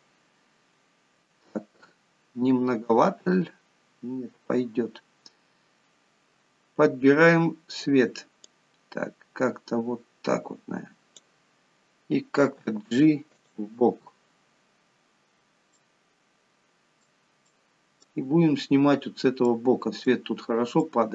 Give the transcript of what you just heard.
Так, не многовато ли? Нет, пойдет. Подбираем свет. Так, как-то вот так вот, наверное. И как-то G в бок. И будем снимать вот с этого бока. Свет тут хорошо падает.